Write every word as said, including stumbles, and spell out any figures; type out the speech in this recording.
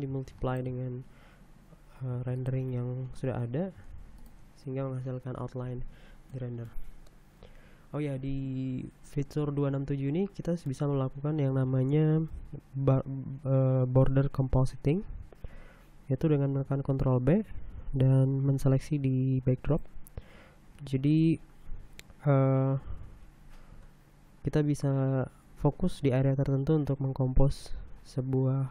dimultiply dengan uh, rendering yang sudah ada sehingga menghasilkan outline di render. Oh ya, di fitur dua enam tujuh ini kita bisa melakukan yang namanya bar, uh, border compositing, yaitu dengan menekan Ctrl B dan menseleksi di backdrop. Jadi uh, kita bisa fokus di area tertentu untuk mengkompos sebuah